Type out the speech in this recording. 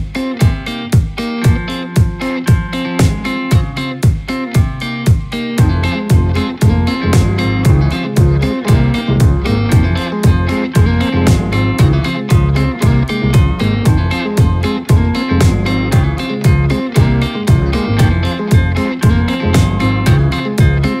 (no speech)